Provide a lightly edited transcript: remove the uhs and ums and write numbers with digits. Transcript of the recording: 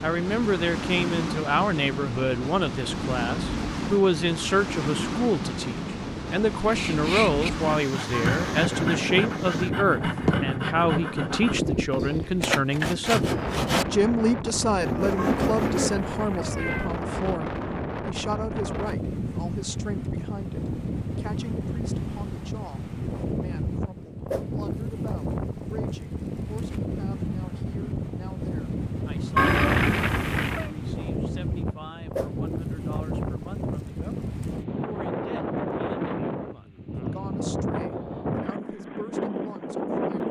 I remember there came into our neighborhood one of his class who was in search of a school to teach, and the question arose while he was there as to the shape of the earth and how he could teach the children concerning the subject. Jim leaped aside, letting the club descend harmlessly upon the floor. He shot out his right, with all his strength behind it, catching the priest upon the jaw. The man crumpled, blundered about, raging, forcing the path now here, now there. I saw that he received $75 or $100 per month from the government. We were in debt at the end of every month. Gone astray, out of his bursting lungs